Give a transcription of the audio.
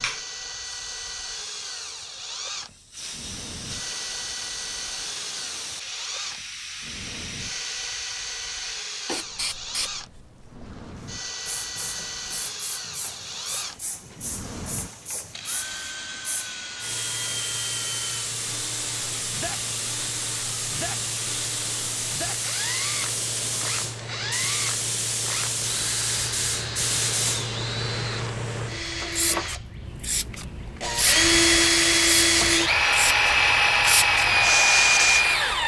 (no speech)